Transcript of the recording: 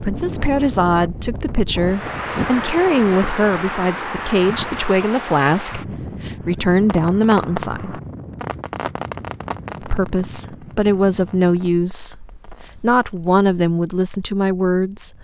Princess Parizade took the pitcher, and carrying with her besides the cage, the twig, and the flask, returned down the mountainside. Purpose, but it was of no use. Not one of them would listen to my words,